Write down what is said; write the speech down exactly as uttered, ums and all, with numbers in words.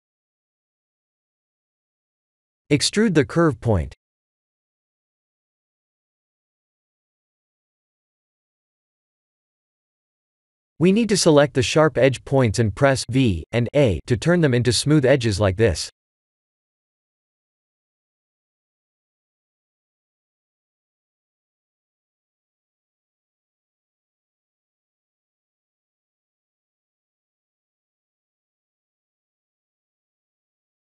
Extrude the curve point. We need to select the sharp edge points and press V and A to turn them into smooth edges like this.